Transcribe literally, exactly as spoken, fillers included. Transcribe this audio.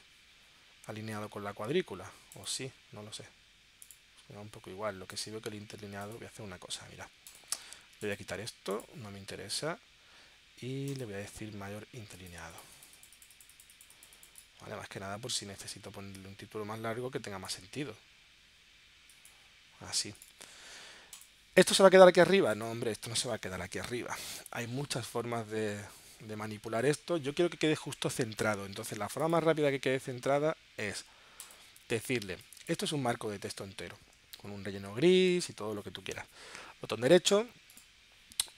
alineado con la cuadrícula, o sí, no lo sé. Me da un poco igual. Lo que sí veo que el interlineado, voy a hacer una cosa, mira. Le voy a quitar esto, no me interesa, y le voy a decir mayor interlineado. Vale, más que nada por si necesito ponerle un título más largo que tenga más sentido. Así. ¿Esto se va a quedar aquí arriba? No, hombre, esto no se va a quedar aquí arriba. Hay muchas formas de, de manipular esto. Yo quiero que quede justo centrado. Entonces la forma más rápida que quede centrada es decirle, esto es un marco de texto entero, con un relleno gris y todo lo que tú quieras. Botón derecho,